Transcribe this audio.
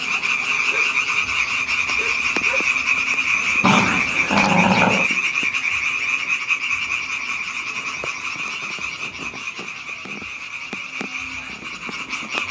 (no speech)